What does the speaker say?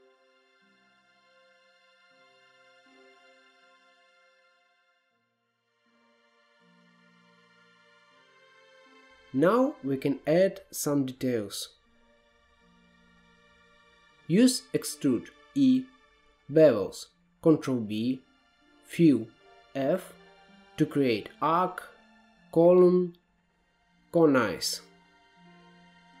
Now we can add some details. Use Extrude E, Bevels, Ctrl B, View F to create arc, column, cornice.